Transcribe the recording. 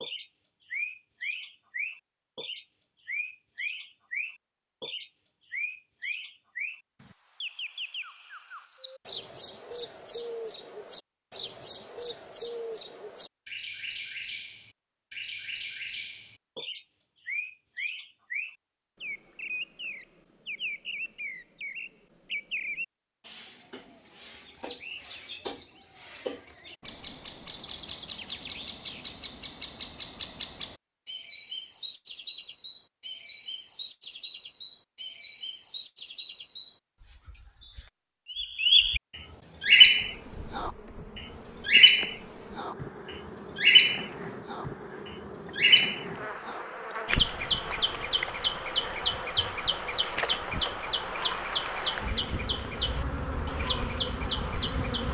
(no speech)